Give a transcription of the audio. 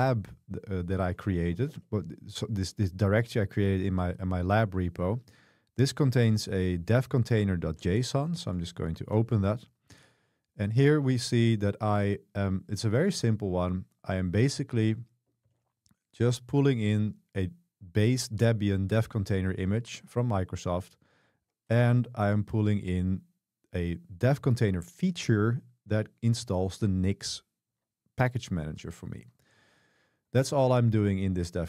lab that I created, so this directory I created in my lab repo, this contains a devcontainer.json. So I'm just going to open that. And here we see that it's a very simple one. I am basically just pulling in a base Debian dev container image from Microsoft, and I am pulling in a dev container feature that installs the Nix package manager for me. That's all I'm doing in this dev